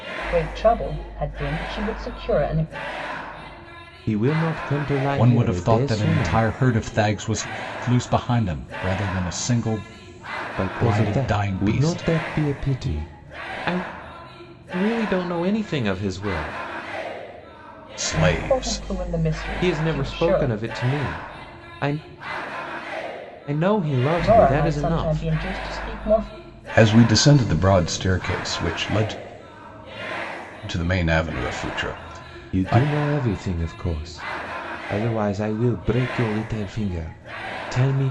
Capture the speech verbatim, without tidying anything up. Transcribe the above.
Great trouble had been she would secure an... He will not come to life. One would have thought that an entire herd of thags was loose behind them, rather than a single blinded dying beast. Would not that be a pity? I really don't know anything of his will. Slaves. He has never spoken of it to me. I I know he loves me, that is enough. As we descended the broad staircase which led to the main avenue of Phutra, you do I, know everything, of course. Otherwise I will break your little finger. Tell me